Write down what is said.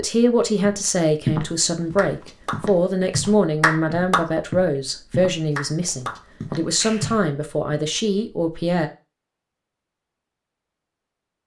But here what he had to say came to a sudden break, for the next morning when Madame Babette rose, Virginie was missing, and it was some time before either she or Pierre